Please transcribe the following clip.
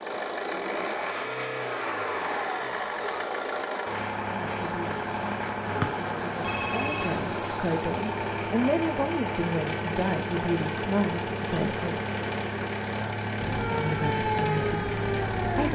Corridors, and men have always been ready to die for beauty's smile, said Hesper.